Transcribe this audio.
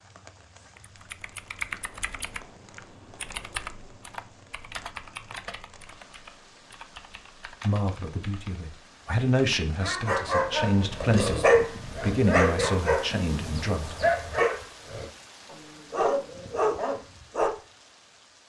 Marvel at the beauty of it. I had a notion her status had changed plenty, beginning when I saw her chained and drugged.